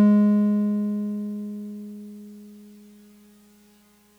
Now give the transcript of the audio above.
(no speech)